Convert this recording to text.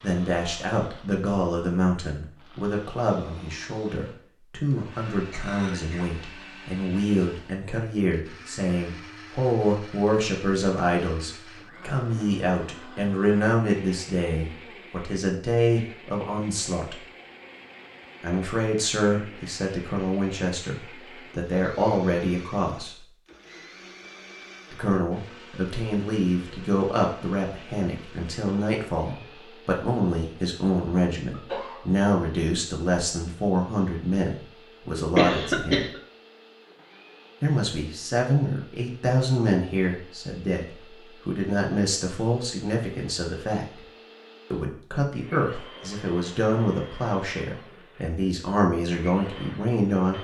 then dashed out the gall of the mountain with a club on his shoulder, 200 pounds in weight, and wheeled and careered, saying, "O worshippers of idols, come ye out and renown it this day, for 'tis a day of onslaught." "I'm afraid, sir," he said to Colonel Winchester, "that they are already across." The colonel obtained leave to go up the Rappahannock until nightfall, but only his own regiment, now reduced to less than 400 men, was allotted to him. "There must be 7,000 or 8,000 men here," said Dick, who did not miss the full significance of the fact. "It would cut the earth as if it was done with a plowshare, and these armies are going to be rained on